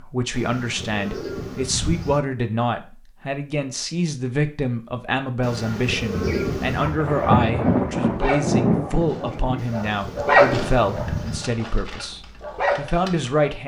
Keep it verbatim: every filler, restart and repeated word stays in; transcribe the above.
which we understand that Sweetwater did not, had again seized the victim of Amabel's ambition, and under her eye, which was blazing full upon him now, he fell in steady purpose. He found his right hand